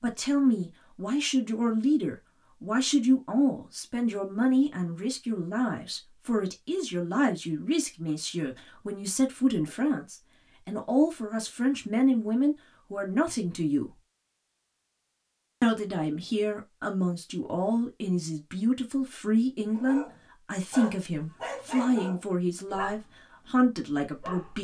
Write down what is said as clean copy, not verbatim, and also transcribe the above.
But tell me, why should your leader, why should you all spend your money and risk your lives? For it is your lives you risk, messieurs, when you set foot in France, and all for us French men and women who are nothing to you. Now that I am here amongst you all in this beautiful free England, I think of him flying for his life, hunted like a poor beast.